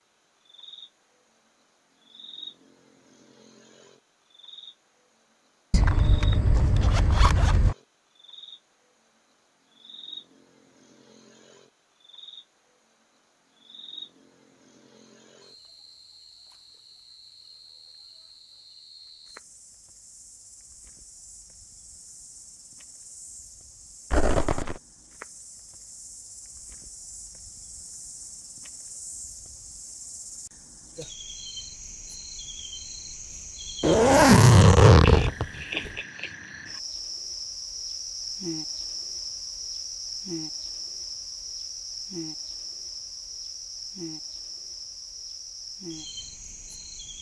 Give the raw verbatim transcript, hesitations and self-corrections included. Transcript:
Mm-hmm.